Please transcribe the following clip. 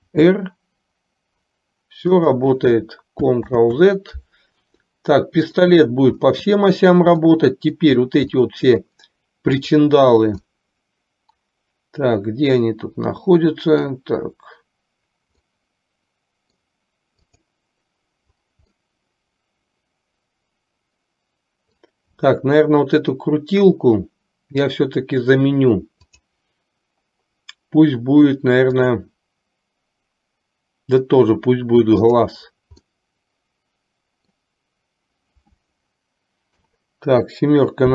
R. Все работает. Ctrl-Z. Так, пистолет будет по всем осям работать. Теперь вот эти вот все причиндалы. Так, где они тут находятся? Так. Так, наверное, вот эту крутилку я все-таки заменю. Пусть будет, наверное, да тоже пусть будет глаз. Так, семерка.